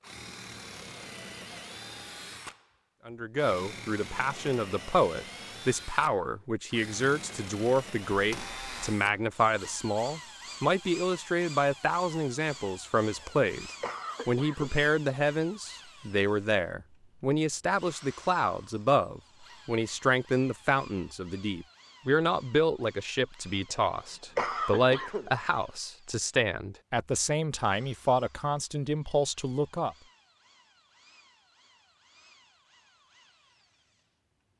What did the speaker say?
Undergo, through the passion of the poet, this power which he exerts to dwarf the great, to magnify the small, might be illustrated by 1,000 examples from his plays. When he prepared the heavens, they were there. When he established the clouds above, when he strengthened the fountains of the deep. We are not built like a ship to be tossed, but like a house to stand. At the same time, he fought a constant impulse to look up.